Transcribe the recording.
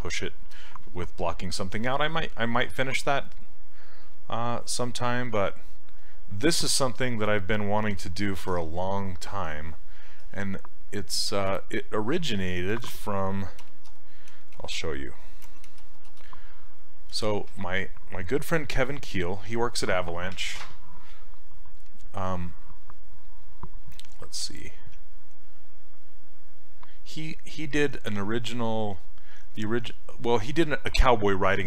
push it with blocking something out. I might finish that sometime, but this is something that I've been wanting to do for a long time, and it's it originated from, I'll show you. So my good friend Kevin Keel, he works at Avalanche. Let's see. He did an original, well, he did a cowboy riding